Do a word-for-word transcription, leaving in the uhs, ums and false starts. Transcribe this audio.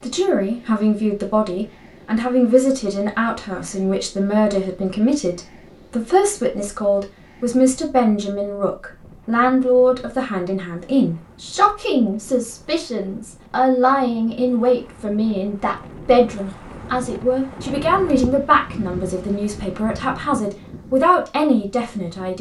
The jury, having viewed the body, and having visited an outhouse in which the murder had been committed, the first witness called was Mister Benjamin Rook, landlord of the Hand in Hand Inn. Shocking suspicions are lying in wait for me in that bedroom, as it were. She began reading the back numbers of the newspaper at haphazard, without any definite idea.